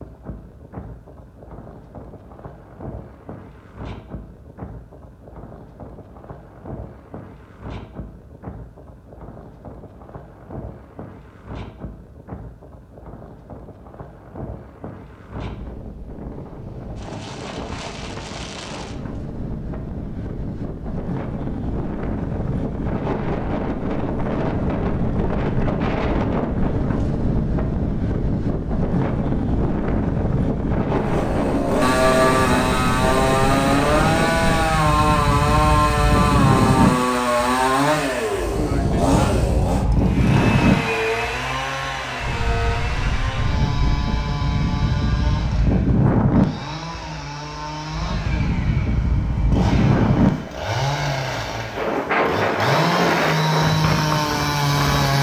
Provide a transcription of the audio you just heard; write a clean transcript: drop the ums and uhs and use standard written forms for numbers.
(no speech)